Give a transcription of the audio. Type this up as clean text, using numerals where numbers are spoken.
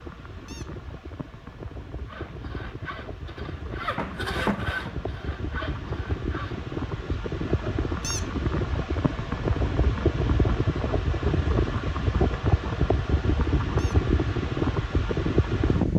(no speech)